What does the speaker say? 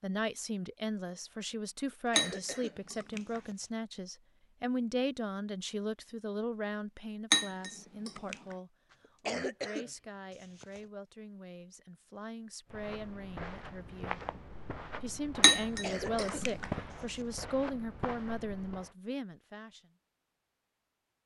The night seemed endless, for she was too frightened to sleep except in broken snatches, and when day dawned and she looked through the little round pane of glass in the porthole, only gray sky and gray weltering waves and flying spray and rain met her view. She seemed to be angry as well as sick, for she was scolding her poor mother in the most vehement fashion.